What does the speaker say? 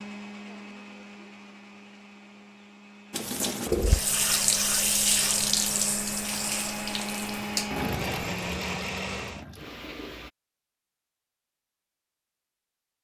(no speech)